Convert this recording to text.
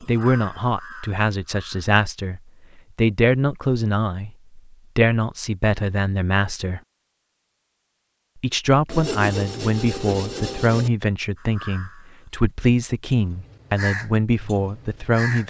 They were not hot to hazard such disaster. They dared not close an eye, dared not see better than their master. Each dropped one eyelid when before the throne he ventured thinking 'twould please the king. Eyelid when before the throne he